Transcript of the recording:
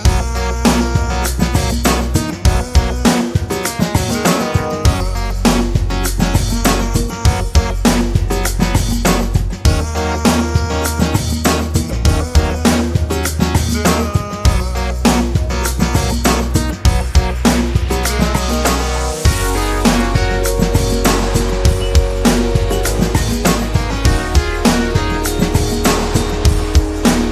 (no speech)